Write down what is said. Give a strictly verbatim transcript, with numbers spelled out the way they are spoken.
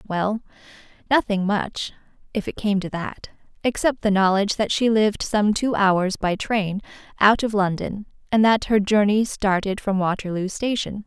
Well, nothing much, if it came to that, except the knowledge that she lived some two hours by train out of London, and that her journey started from Waterloo Station.